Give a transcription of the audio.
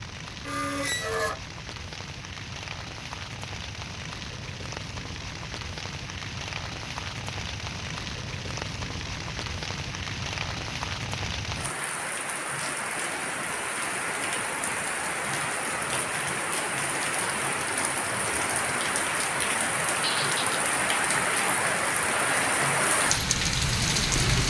(no speech)